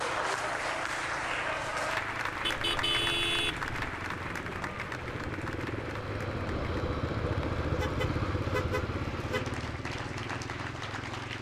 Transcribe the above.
(no speech)